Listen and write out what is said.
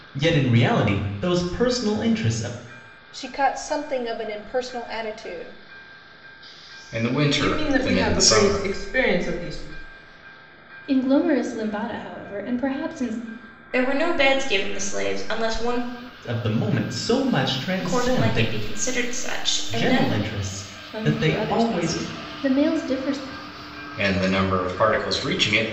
Yet in reality, those personal interests of... She caught something of an impersonal attitude. In the winter, and in the summer. Experience of these. In Glomerous Limbata, however, and perhaps in... There were no beds given the slaves, unless one... Of the moment so much transcend they be considered such, and general interests, that they always... The males differ... And the number of particles reaching it